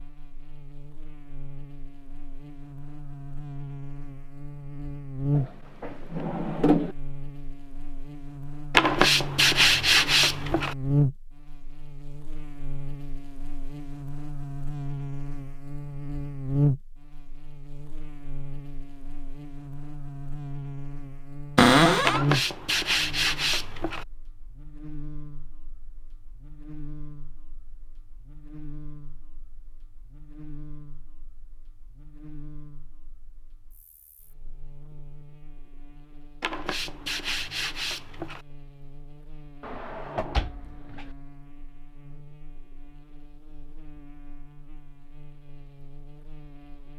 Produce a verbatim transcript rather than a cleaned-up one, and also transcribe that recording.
(no speech)